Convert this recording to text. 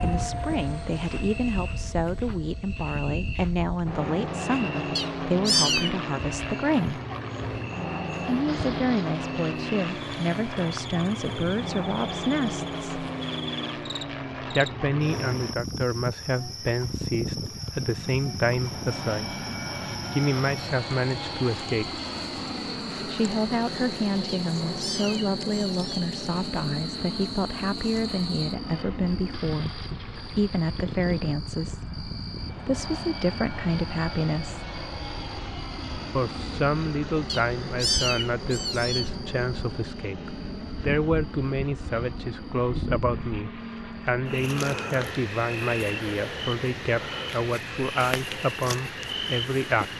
In the spring, they had even helped sow the wheat and barley, and now in the late summer, they were helping to harvest the grain. And he was a very nice boy, too. Never throws stones at birds or robs nests. Jack Penny and the doctor must have been seized at the same time as I. Jimmy might have managed to escape. She held out her hand to him with so lovely a look in her soft eyes that he felt happier than he had ever been before, even at the fairy dances. This was a different kind of happiness. For some little time I saw not the slightest chance of escape. There were too many savages close about me, and they must have divined my idea, for they kept a watchful eye upon every act.